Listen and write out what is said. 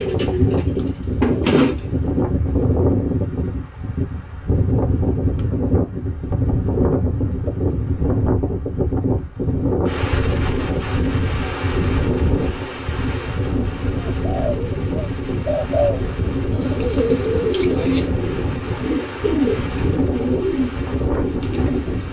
(no speech)